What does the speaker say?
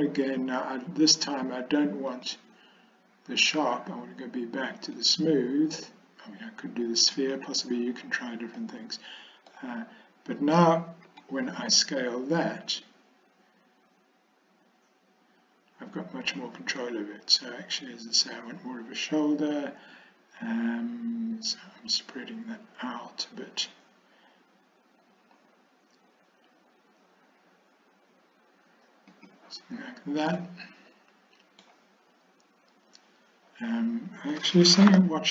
Again, at this time I don't want the sharp, I want to be back to the smooth. I mean, I could do the sphere, possibly you can try different things. But now when I scale that, I've got much more control of it. So actually, as I say, I want more of a shoulder. So I'm spreading that out a bit. Something like that. Actually, something what